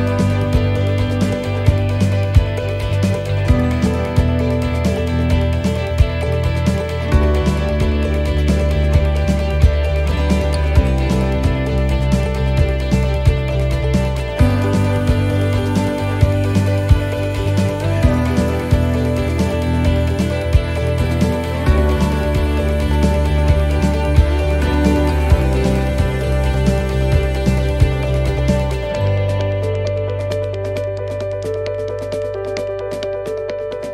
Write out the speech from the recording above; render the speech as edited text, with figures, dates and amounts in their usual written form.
(no speech)